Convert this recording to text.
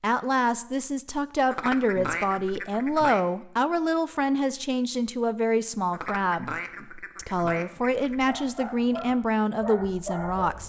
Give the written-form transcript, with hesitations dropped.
At last this is tucked up under its body, and lo, our little friend has changed into a very small crab color, for it matches the green and brown of the weeds and rocks.